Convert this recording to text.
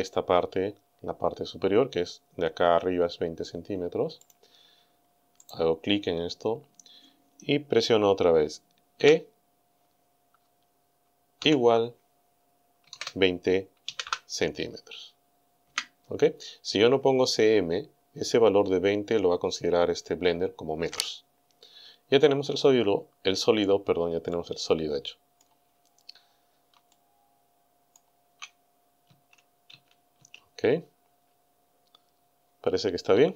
esta parte, la parte superior, que es de acá arriba es 20 centímetros. Hago clic en esto y presiono otra vez E igual 20 centímetros. ¿Ok? Si yo no pongo cm, ese valor de 20 lo va a considerar este Blender como metros. Ya tenemos el sólido hecho. Ok. Parece que está bien.